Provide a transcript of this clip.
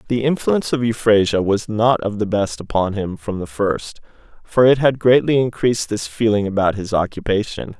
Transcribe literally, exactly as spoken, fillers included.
The influence of Euphrasia was not of the best upon him from the first, for it had greatly increased this feeling about his occupation.